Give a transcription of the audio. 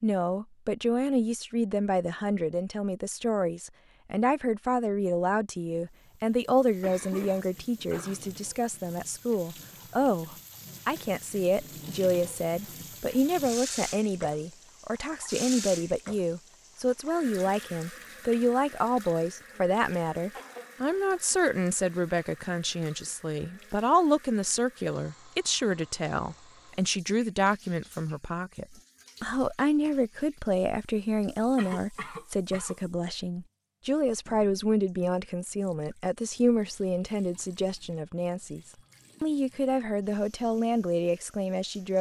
No, but Joanna used to read them by the 100 and tell me the stories, and I've heard Father read aloud to you, and the older girls and the younger teachers used to discuss them at school. Oh, I can't see it, Julia said, but he never looks at anybody, or talks to anybody but you, so it's well you like him, though you like all boys, for that matter. I'm not certain, said Rebecca conscientiously, but I'll look in the circular. It's sure to tell. And she drew the document from her pocket. Oh, I never could play after hearing Eleanor, said Jessica, blushing. Julia's pride was wounded beyond concealment at this humorously intended suggestion of Nancy's. Only you could have heard the hotel landlady exclaim as she drove